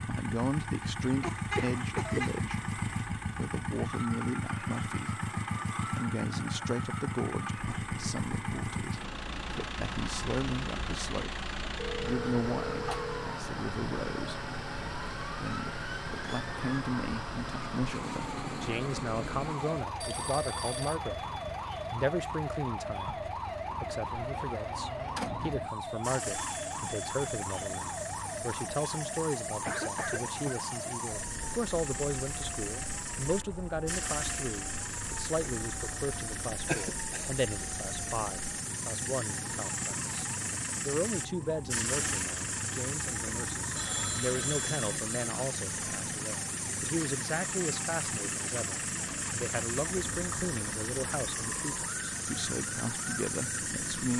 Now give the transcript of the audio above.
I'm going to the extreme edge of the ledge, where the water nearly lapped my feet, and gazing straight up the gorge at the sunlit waters, kept backing slowly up the slope, driven away as the river rose. Then the black came to me and touched my shoulder. Jane is now a common grown-up with a daughter called Margaret, and every spring cleaning time, except when he forgets, Peter comes for Margaret and takes her to the motherland, where she tells him stories about herself to which he listens eagerly. Of course, all the boys went to school, and most of them got into class 3, but slightly was put first into class 4, and then into class 5, class 1 into South Campus. There were only 2 beds in the nursery now, Jane's and her nurse's, and there was no kennel for Nana also to pass away, but he was exactly as fascinating as ever. They had a lovely spring cleaning of their little house on the treetops. We so passed together next me